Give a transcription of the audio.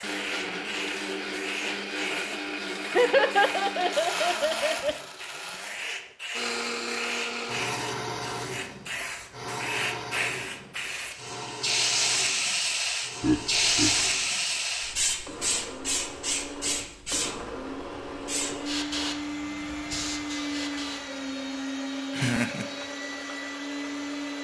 (no speech)